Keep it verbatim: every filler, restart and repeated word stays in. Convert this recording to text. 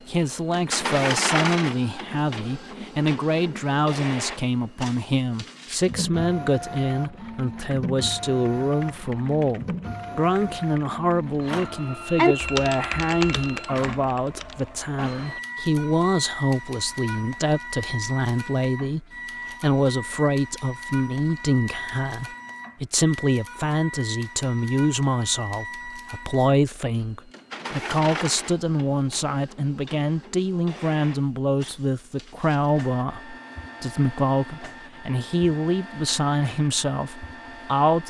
His legs fell suddenly heavy, and a great drowsiness came upon him. Six men got in, and there was still room for more. Drunken and horrible-looking figures were hanging about the tavern. He was hopelessly in debt to his landlady, and was afraid of meeting her. It's simply a fantasy to amuse myself, a plaything. The Kalka stood on one side and began dealing random blows with the crowbar to Mikalka, and he leaped beside himself, out